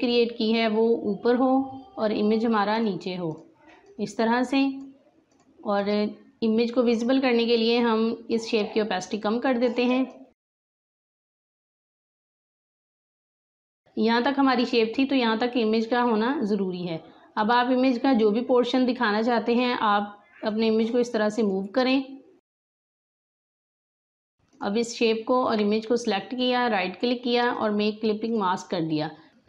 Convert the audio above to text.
Create की है वो ऊपर हो और इमेज हमारा नीचे हो, इस तरह से। और इमेज को विजिबल करने के लिए हम इस शेप की ओपेसिटी कम कर देते हैं। यहाँ तक हमारी शेप थी, तो यहाँ तक इमेज का होना ज़रूरी है। अब आप इमेज का जो भी पोर्शन दिखाना चाहते हैं, आप अपने इमेज को इस तरह से मूव करें। अब इस शेप को और इमेज को सिलेक्ट किया, राइट क्लिक किया और मेक क्लिपिंग मास्क कर दिया।